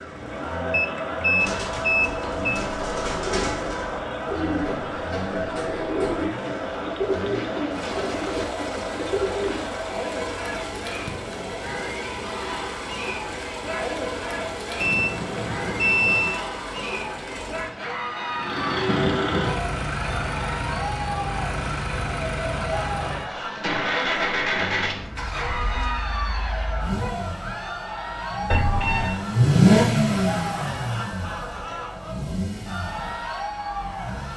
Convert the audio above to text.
(no speech)